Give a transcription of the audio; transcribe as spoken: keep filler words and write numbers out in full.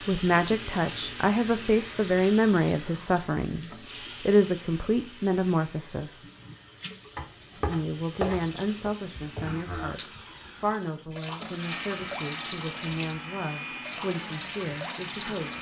With magic touch, I have effaced the very memory of his sufferings. It is a complete metamorphosis, and you will demand unselfishness on your part, far nobler than the servitude to which a man's love, when sincere, is supposed